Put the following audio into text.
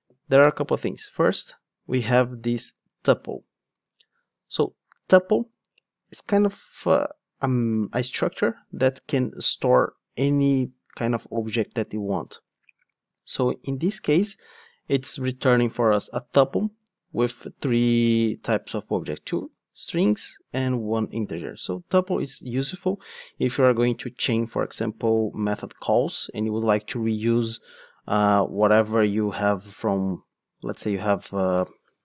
there are a couple of things. First, we have this tuple. So tuple is kind of a structure that can store any kind of object that you want. So in this case, it's returning for us a tuple with 3 types of objects, 2 strings and 1 integer. So tuple is useful if you are going to chain, for example, method calls, and you would like to reuse whatever you have from, let's say you have